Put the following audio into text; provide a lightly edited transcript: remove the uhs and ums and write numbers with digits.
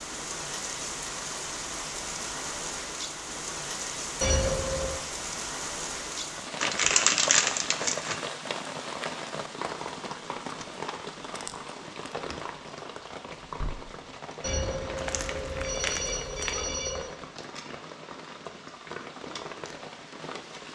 (no speech)